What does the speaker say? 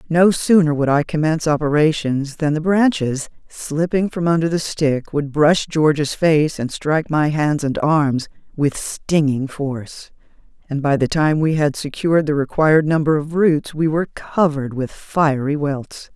No sooner would I commence operations than the branches, slipping from under the stick, would brush George's face and strike my hands and arms with stinging force. And by the time we had secured the required number of roots, we were covered with fiery welts.